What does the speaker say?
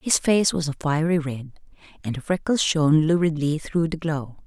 His face was a fiery red, and the freckles shone luridly through the glow.